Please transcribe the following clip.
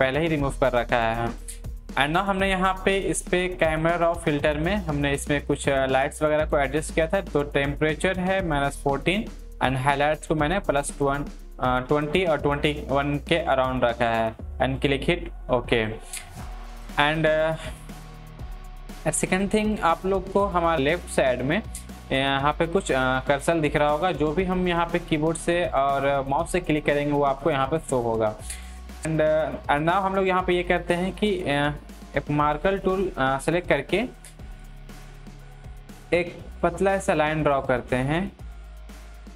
पहले ही रिमूव कर रखा है। एंड ना हमने यहाँ पे इस पे कैमरा रॉ फिल्टर में हमने इसमें कुछ लाइट्स वगैरह को एडजस्ट किया था। तो टेम्परेचर है -14 एंड हाईलाइट्स को मैंने +20 और 21 के अराउंड रखा है and click hit okay. And second thing, आप लोग को हमारे लेफ्ट साइड में यहाँ पे कुछ कर्सर दिख रहा होगा। जो भी हम यहाँ पे कीबोर्ड से और माउस से क्लिक करेंगे वो आपको यहाँ पे शो होगा। एंड नाउ हम लोग यहाँ पे ये करते हैं कि एक मार्कर टूल सेलेक्ट करके एक पतला सा लाइन ड्रॉ करते हैं